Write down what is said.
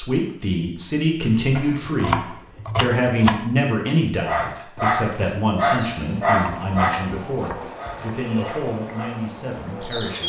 week, the city continued free, there having never any died, except that one Frenchman whom I mentioned before, within the whole 97 parishes